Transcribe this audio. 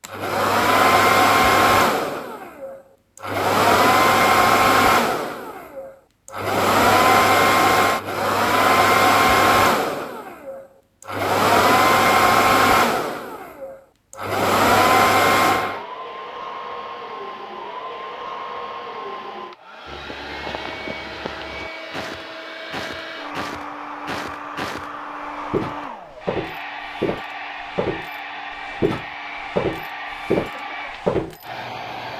(no speech)